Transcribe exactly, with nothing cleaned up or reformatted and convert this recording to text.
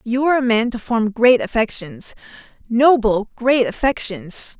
You are a man to form great affections. Noble, great affections.